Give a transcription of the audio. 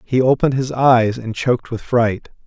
He opened his eyes and choked with fright.